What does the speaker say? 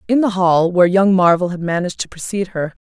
In the hall, where young Marvel had managed to precede her,